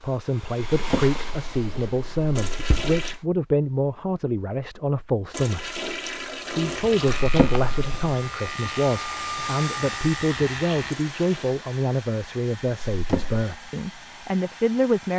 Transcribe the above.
Parson Playford preached a seasonable sermon, which would have been more heartily relished on a full stomach. He told us what a blessed time Christmas was, and that people did well to be joyful on the anniversary of their Saviour's birth. And the fiddler was merry.